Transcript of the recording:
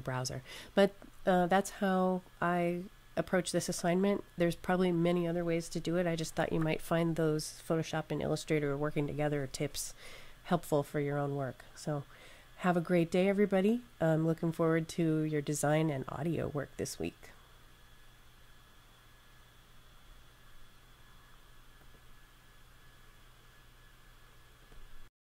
browser. But that's how I approach this assignment. There's probably many other ways to do it. I just thought you might find those Photoshop and Illustrator working together tips helpful for your own work. So have a great day, everybody. I'm looking forward to your design and audio work this week.